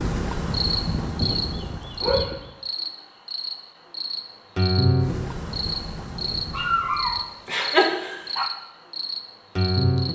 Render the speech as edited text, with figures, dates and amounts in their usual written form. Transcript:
(no speech)